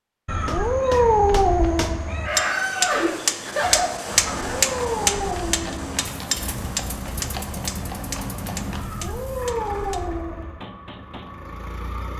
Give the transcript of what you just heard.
(no speech)